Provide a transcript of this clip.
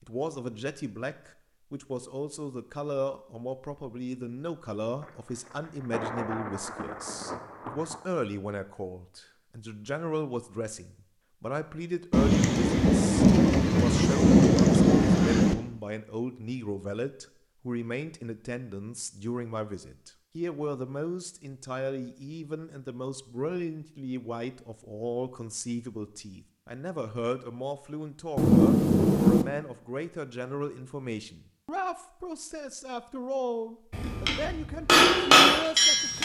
It was of a jetty black, which was also the color, or more probably the no color, of his unimaginable whiskers. It was early when I called, and the general was dressing, but I pleaded urgent business. I was shown to the upstairs bedroom by an old Negro valet, who remained in attendance during my visit. Here were the most entirely even and the most brilliantly white of all conceivable teeth. I never heard a more fluent talker or a man of greater general information. Rough process after all, but then you can